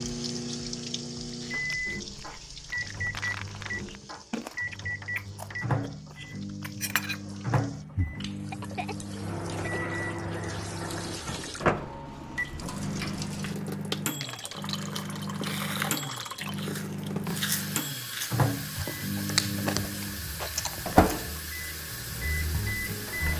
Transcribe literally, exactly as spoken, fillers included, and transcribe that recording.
(no speech)